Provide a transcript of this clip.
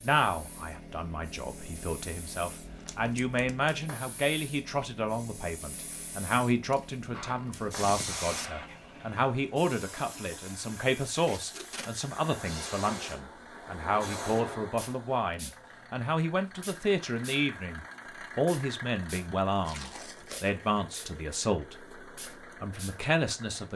Now I have done my job, he thought to himself, and you may imagine how gaily he trotted along the pavement, and how he dropped into a tavern for a glass of vodka, and how he ordered a cutlet and some caper sauce, and some other things for luncheon, and how he called for a bottle of wine, and how he went to the theatre in the evening. All his men being well armed, they advanced to the assault, and from the carelessness of the